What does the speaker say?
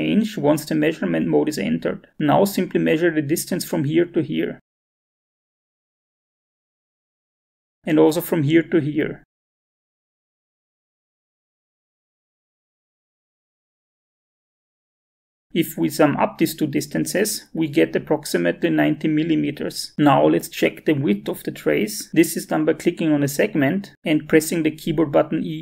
change once the measurement mode is entered. Now simply measure the distance from here to here. And also from here to here. If we sum up these two distances, we get approximately 90 millimeters. Now let's check the width of the trace. This is done by clicking on a segment and pressing the keyboard button E